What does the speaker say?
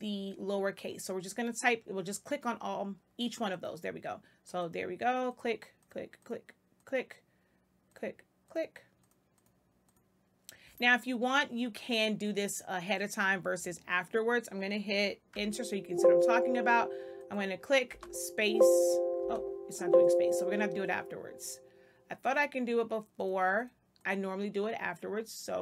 the lowercase. So we're just going to type, we'll just click on each one of those. There we go. So there we go. Click, click, click, click, click, click. Now, if you want, you can do this ahead of time versus afterwards. I'm going to hit enter so you can see what I'm talking about. I'm going to click space. Oh, it's not doing space. So we're going to have to do it afterwards. I thought I can do it before. I normally do it afterwards. So